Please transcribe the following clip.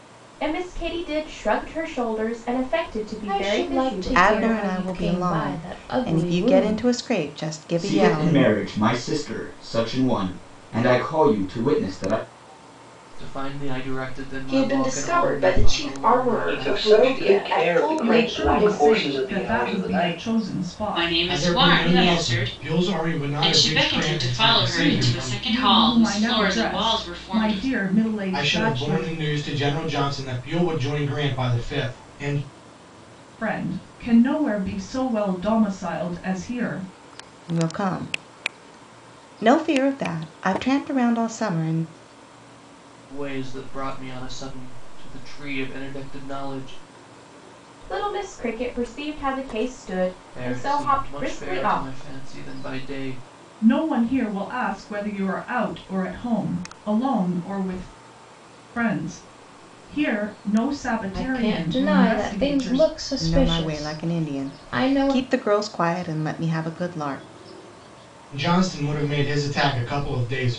And Miss Katydid shrugged her shoulders and affected to be very busy. Abner and I will be alone, and if you get into a scrape, just give a yell. See it in marriage, my sister, such an one, and I call you to witness that I... Finally, I directed them. He had been discovered by the chief armorer. He took so good care of the great long courses at the hours of the night. My name is Warren, he answered, and she beckoned him to follow her into a second hall whose floors and walls were formed. My dear middle-aged I should have borne the news to General Johnson that Buell would join Grant by the 5th, and... Friend, can nowhere be so well domiciled as here. We'll come. No fear of that. I've tramped around all summer and... ways that brought me on a sudden to the tree of interdicted knowledge. Little Miss Cricket perceived how the case stood, and so hopped briskly off. My fancy than by day. No one here will ask whether you are out or at home, alone or with friends. Here, no Sabbatarian. I can't deny that things look suspicious. Know my way like an Indian. I know. Keep the girls quiet and let me have a good lark. Johnston would have made his attack a couple of days